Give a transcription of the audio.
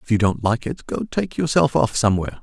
If you don't like it, go take yourself off somewhere.